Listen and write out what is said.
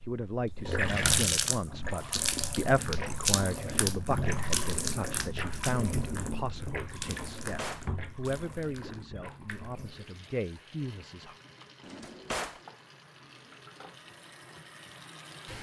He would have liked to set out swim at once, but the effort required to fill the bucket had been such that she found it impossible to take a step. Whoever buries himself in the opposite of day feels his heart.